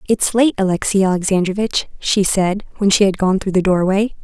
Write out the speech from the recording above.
"It's late, Alexei Alexandrovich," she said, when she had gone through the doorway.